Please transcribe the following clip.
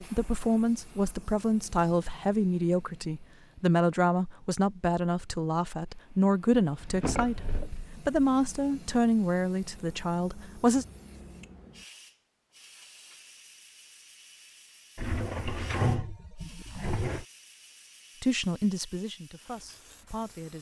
The performance was the prevalent style of heavy mediocrity. The melodrama was not bad enough to laugh at, nor good enough to excite. But the master, turning rarely to the child, was as institutional indisposition to fuss, partly a